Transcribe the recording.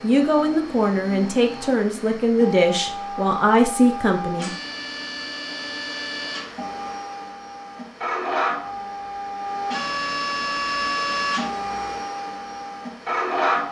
You go in the corner and take turns licking the dish while I see company.